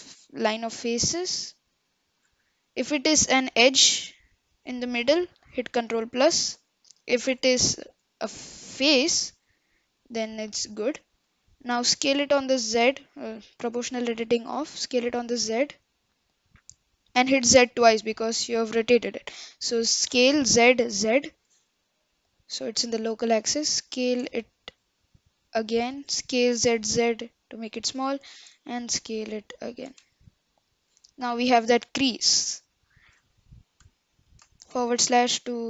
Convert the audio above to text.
line of faces. If it is an edge in the middle, hit Ctrl+. If it is a face, then it's good. Now scale it on the Z, proportional editing off, scale it on the Z and hit Z twice because you have rotated it. So scale Z, Z, so it's in the local axis, scale it again, scale Z, Z to make it small, and scale it again. Now we have that crease. / to